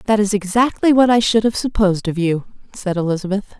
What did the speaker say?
"That is exactly what I should have supposed of you," said Elizabeth.